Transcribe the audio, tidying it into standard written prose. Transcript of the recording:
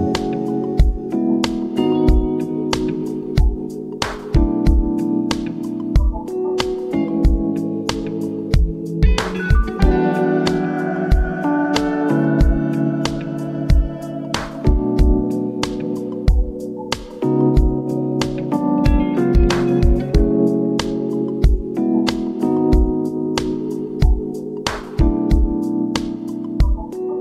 (no speech)